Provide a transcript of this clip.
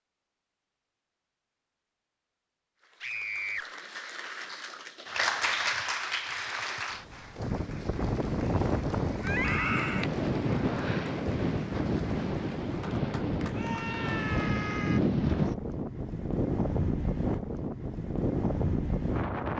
(no speech)